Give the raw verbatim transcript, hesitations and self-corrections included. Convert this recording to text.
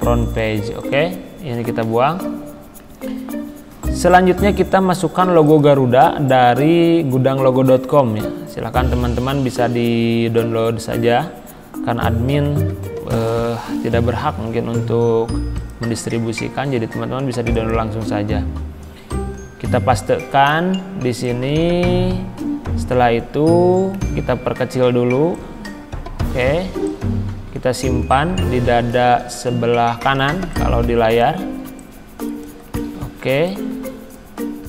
front page. Oke, ini kita buang. Selanjutnya kita masukkan logo Garuda dari gudang logo dot com ya. Silahkan teman-teman bisa di download saja, kan admin eh, tidak berhak mungkin untuk mendistribusikan, jadi teman-teman bisa di download langsung saja. Kita pastekan di sini. Setelah itu kita perkecil dulu. Oke, kita simpan di dada sebelah kanan kalau di layar. Oke,